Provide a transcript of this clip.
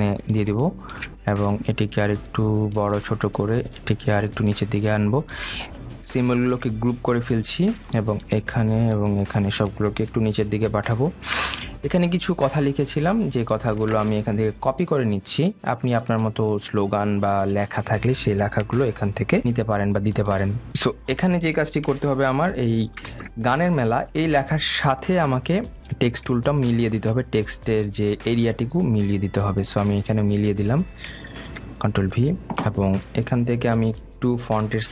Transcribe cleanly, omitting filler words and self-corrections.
দিয়ে দিব এবং এটিকে আরেকটু বড় ছোট করে এটিকে আরেকটু নিচের দিকে আনবো। সিম্বলগুলোকে গ্রুপ করে ফেলছি এবং এখানে সবগুলোকে একটু নিচের দিকে পাঠাবো। এখানে কিছু কথা লিখেছিলাম, যে কথাগুলো আমি এখান থেকে কপি করে নিচ্ছি। আপনি আপনার মতো স্লোগান বা লেখা থাকলে সেই লেখাগুলো এখান থেকে নিতে পারেন বা দিতে পারেন। সো এখানে যে কাজটি করতে হবে, আমার এই গানের মেলা এই লেখার সাথে আমাকে টেক্সট টুলটা মিলিয়ে দিতে হবে, টেক্সটের যে এরিয়াটিকু মিলিয়ে দিতে হবে। সো আমি এখানে মিলিয়ে দিলাম, কন্ট্রোল ভি, এবং এখান থেকে আমি একটু ফন্টের